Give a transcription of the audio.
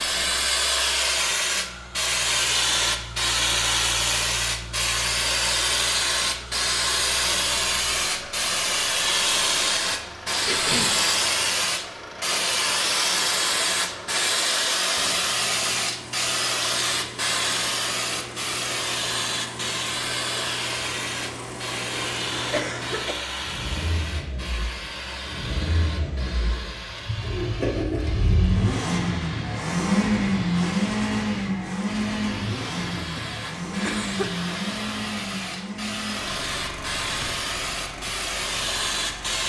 (no speech)